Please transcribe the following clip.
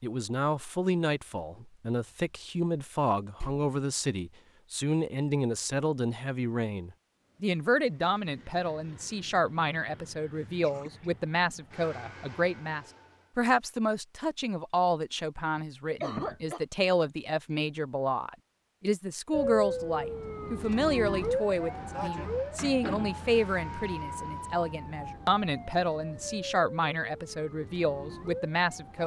It was now fully nightfall, and a thick, humid fog hung over the city, soon ending in a settled and heavy rain. The inverted dominant pedal in the C-sharp minor episode reveals, with the massive coda, a great mass. Perhaps the most touching of all that Chopin has written is the tale of the F major ballade. It is the schoolgirl's delight, who familiarly toy with its theme, seeing only favor and prettiness in its elegant measure. Dominant pedal in the C-sharp minor episode reveals, with the massive coda.